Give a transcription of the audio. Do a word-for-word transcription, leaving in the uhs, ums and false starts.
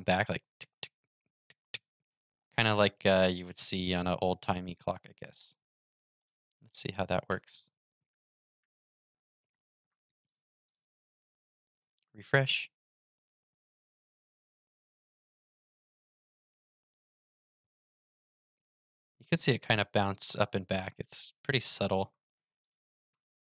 back, like kind of like uh, you would see on an old-timey clock, I guess. Let's see how that works. Refresh. You can see it kind of bounce up and back. It's pretty subtle.